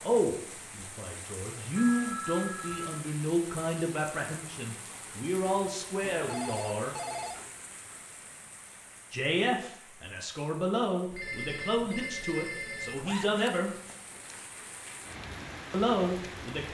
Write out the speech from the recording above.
"Oh," replied George, "you don't be under no kind of apprehension. We're all square, we are. JF, and a score below, with a clone hitch to it, so he's unever. Below, with a